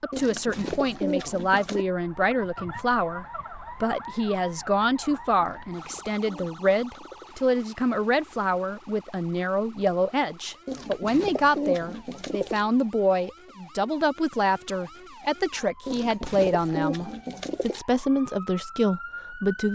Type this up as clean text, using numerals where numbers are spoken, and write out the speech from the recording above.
Up to a certain point, it makes a livelier and brighter looking flower, but he has gone too far and extended the red till it has become a red flower with a narrow yellow edge. But when they got there, they found the boy doubled up with laughter at the trick he had played on them. It's specimens of their skill, but to